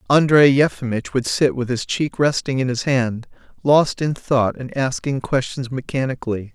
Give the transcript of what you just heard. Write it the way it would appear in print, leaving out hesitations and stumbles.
Andrei Yefimych would sit with his cheek resting in his hand, lost in thought and asking questions mechanically.